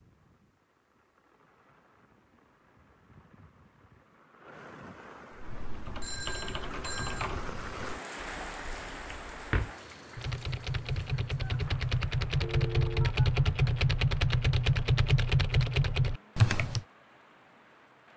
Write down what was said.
(no speech)